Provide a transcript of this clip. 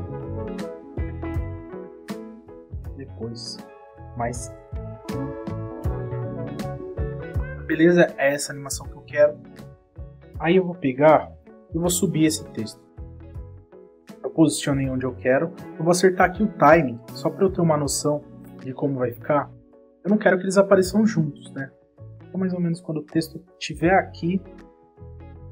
Depois. Mas beleza, é essa animação que eu quero. Aí eu vou pegar e vou subir esse texto. Eu posicionei onde eu quero. Eu vou acertar aqui o timing, só para eu ter uma noção de como vai ficar. Eu não quero que eles apareçam juntos, né? Então, mais ou menos quando o texto estiver aqui,